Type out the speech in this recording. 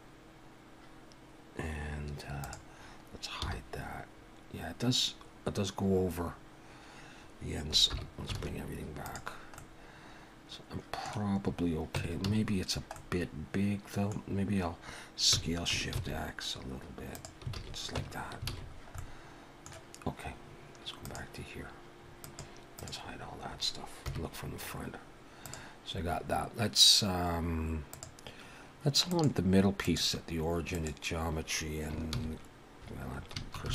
And let's hide that. Yeah, it does go over the ends. Let's bring everything back. So I'm probably okay. Maybe it's a bit big though. Maybe I'll scale shift X a little bit. Just like that. Okay, let's go back to here. Let's hide all that stuff. Look from the front. So I got that. Let's on the middle piece at the origin of geometry and well,